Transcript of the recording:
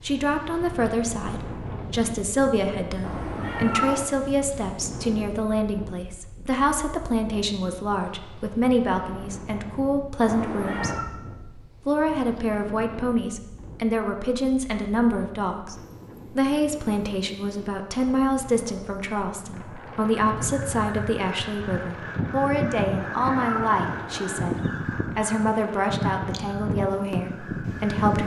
She dropped on the further side, just as Sylvia had done, and traced Sylvia's steps to near the landing place. The house at the plantation was large, with many balconies and cool, pleasant rooms. Flora had a pair of white ponies, and there were pigeons and a number of dogs. The Hayes plantation was about 10 miles distant from Charleston, on the opposite side of the Ashley River. "Horrid day in all my life," she said, as her mother brushed out the tangled yellow hair and helped her